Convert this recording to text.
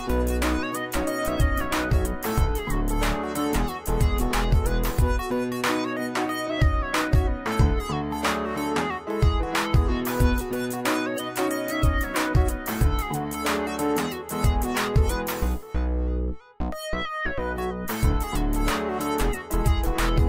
(no speech)